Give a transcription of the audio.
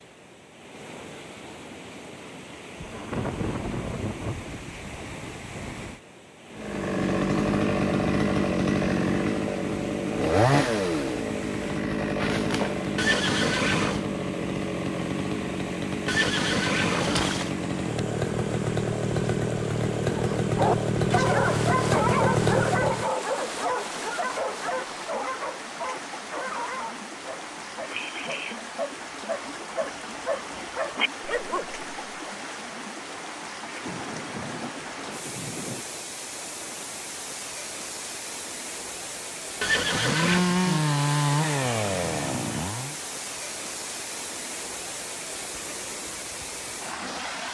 (no speech)